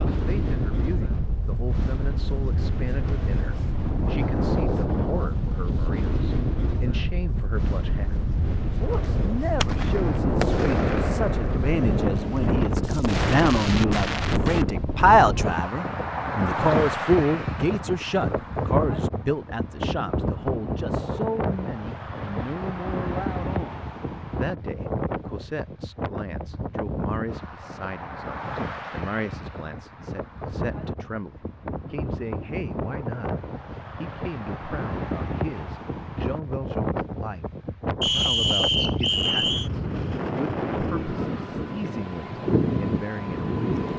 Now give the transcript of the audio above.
Faith in her beauty, the whole feminine soul expanded within her. She conceived of horror for her merinos, and shame for her plush hat. Force never shows his strength to such advantage as when he is coming down on you like a frantic pile driver. When the car is full, gates are shut. Cars built at the shops to hold just so many, and no more allowed on. That day, Cosette's glance drove Marius beside himself, and Marius's glance set Cosette to trembling. He came saying, "Hey, why not?" He came to proud about his, Jean Valjean's life, proud about his happiness, with the purpose of seizing it and bearing it away.